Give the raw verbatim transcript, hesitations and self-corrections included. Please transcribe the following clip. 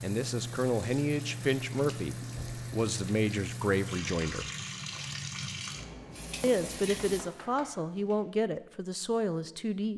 and this is Colonel Heneage Finch Murphy, was the Major's grave rejoinder. It is, but if it is a fossil, he won't get it, for the soil is too deep.